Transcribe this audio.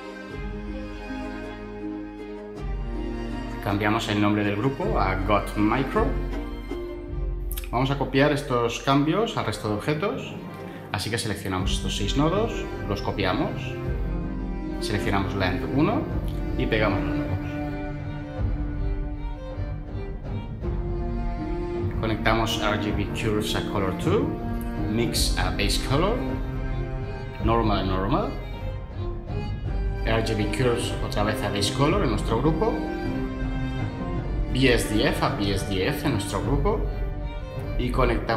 Cambiamos el nombre del grupo a Got Micro. Vamos a copiar estos cambios al resto de objetos, así que seleccionamos estos 6 nodos, los copiamos, seleccionamos Length 1 y pegamos los nodos. Conectamos RGB Curves a Color 2, Mix a Base Color, Normal a Normal, RGB Curves otra vez a Base Color en nuestro grupo, BSDF a BSDF en nuestro grupo y conectamos